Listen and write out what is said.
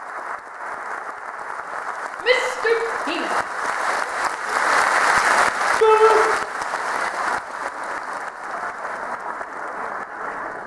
Mr. Peanut.